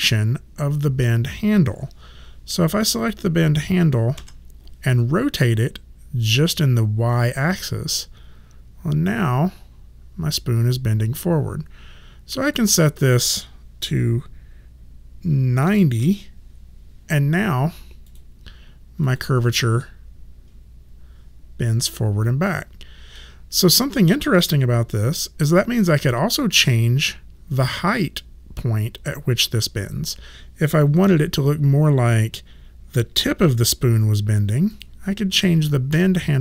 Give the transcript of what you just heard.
direction of the bend handle. So if I select the bend handle and rotate it just in the y-axis, well, now my spoon is bending forward. So I can set this to 90, and now my curvature bends forward and back. So something interesting about this is that means I could also change the height point at which this bends. If I wanted it to look more like the tip of the spoon was bending, I could change the bend handle